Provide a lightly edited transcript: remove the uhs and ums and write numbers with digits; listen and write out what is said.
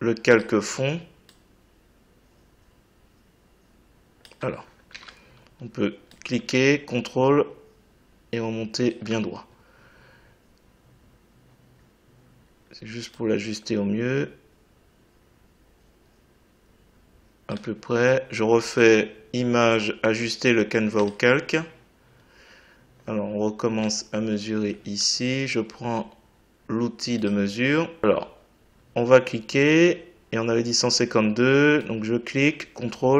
le calque fond. Alors, on peut cliquer, CTRL et remonter bien droit. C'est juste pour l'ajuster au mieux. À peu près. Je refais image, ajuster le canevas au calque. Alors on recommence à mesurer ici. Je prends l'outil de mesure. Alors on va cliquer et on avait dit 152. Donc je clique, CTRL.